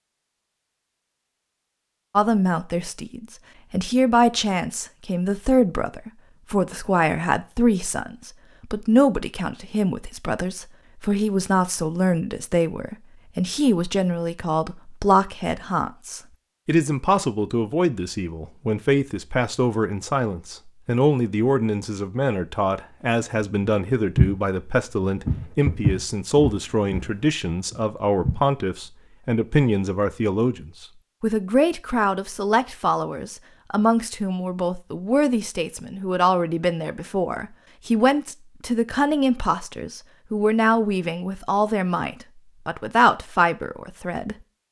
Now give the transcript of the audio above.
saw them mount their steeds, and here by chance came the third brother, for the squire had 3 sons, but nobody counted him with his brothers, for he was not so learned as they were, and he was generally called Blockhead Hans. It is impossible to avoid this evil when faith is passed over in silence, and only the ordinances of men are taught, as has been done hitherto by the pestilent, impious, and soul-destroying traditions of our pontiffs and opinions of our theologians. With a great crowd of select followers, amongst whom were both the worthy statesmen who had already been there before, he went to the cunning impostors, who were now weaving with all their might, but without fibre or thread.